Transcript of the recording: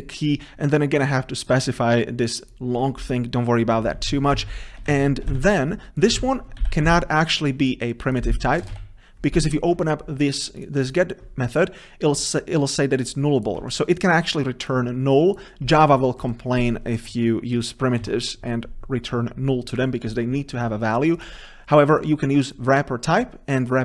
key. And then again, I have to specify this long thing. Don't worry about that too much. And then this one cannot actually be a primitive type, because if you open up this get method, it'll say that it's nullable. So it can actually return null. Java will complain if you use primitives and return null to them, because they need to have a value. However, you can use wrapper type, and wrapper